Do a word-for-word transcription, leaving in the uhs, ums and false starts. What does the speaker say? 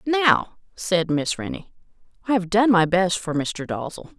"Now," said Miss Rennie, "I have done my best for Mister Dalzell.